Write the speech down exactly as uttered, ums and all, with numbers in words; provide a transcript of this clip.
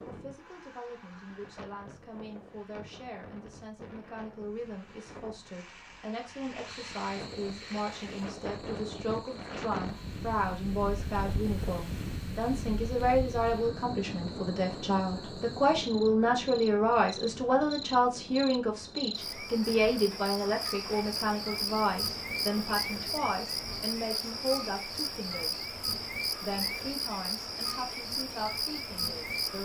The physical development in which the lungs come in for their share and the sense of mechanical rhythm is fostered. An excellent exercise is marching in step to the stroke of the drum, proud in Boy Scout uniform. Dancing is a very desirable accomplishment for the deaf child. The question will naturally arise as to whether the child's hearing of speech can be aided by an electric or mechanical device. Then pat him twice and make him hold up two fingers. Then three times and have him put up three fingers.